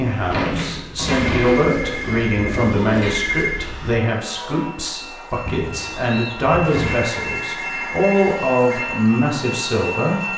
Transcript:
House, St. Gilbert, reading from the manuscript. They have scoops, buckets, and divers vessels, all of massive silver,